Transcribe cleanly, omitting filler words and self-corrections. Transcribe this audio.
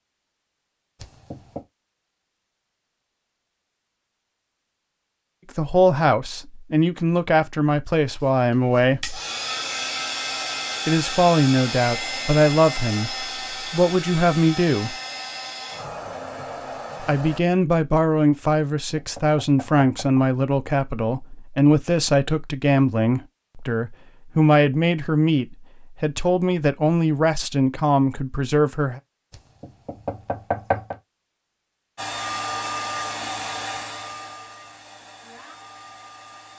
The whole house, and you can look after my place while I am away. It is folly, no doubt, but I love him. What would you have me do? I began by borrowing 5,000 or 6,000 francs on my little capital, and with this I took to gambling. Whom I had made her meet had told me that only rest and calm could preserve her.